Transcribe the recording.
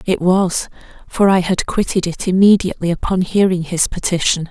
It was, for I had quitted it immediately upon hearing his petition.